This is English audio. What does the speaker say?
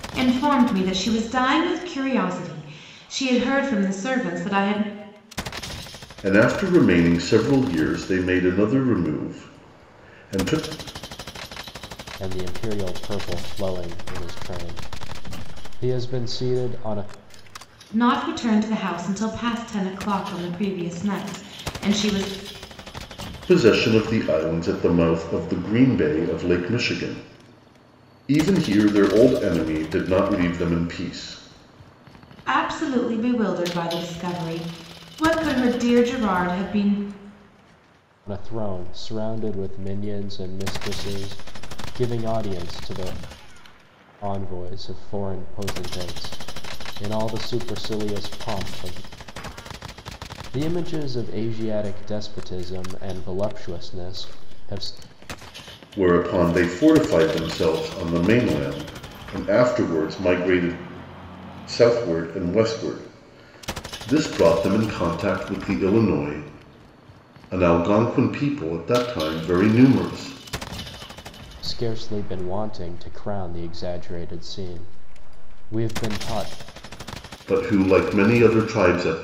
informed me that she was dying with curiosity. She had heard from the servants that I had... And after remaining several years, they made another remove, and took... And the imperial purple flowing in his train. He has been seated on a... Not returned to the house until past 10 o'clock on the previous night, and she was... Possession of the islands at the mouth of the Green Bay of Lake Michigan. Even here, their old enemy did not leave them in peace. Absolutely bewildered by the discovery, what could her dear Gerard have been? On a throne, surrounded with minions and mistresses, giving audience to the envoys of foreign potentates, in all the supercilious pomp of the images of Asiatic despotism and voluptuousness have... Whereupon they fortified themselves on the mainland, and afterwards migrated southward and westward. This brought them in contact with the Illinois, an Algonquin people at that time very numerous. Scarcely been wanting to crown the exaggerated scene. We have been taught, but who, like many other tribes at